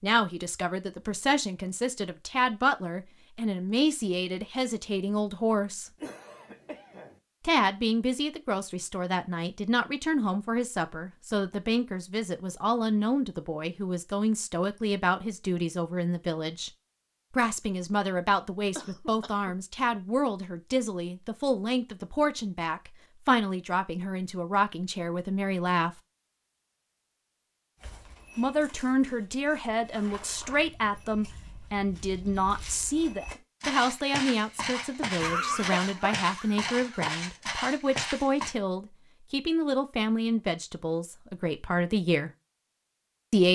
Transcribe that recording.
Now he discovered that the procession consisted of Tad Butler and an emaciated, hesitating old horse. Tad, being busy at the grocery store that night, did not return home for his supper, so that the banker's visit was all unknown to the boy, who was going stoically about his duties over in the village. Grasping his mother about the waist with both arms, Tad whirled her dizzily the full length of the porch and back, finally dropping her into a rocking chair with a merry laugh. Mother turned her dear head and looked straight at them and did not see them. The house lay on the outskirts of the village, surrounded by half an acre of ground, part of which the boy tilled, keeping the little family in vegetables a great part of the year.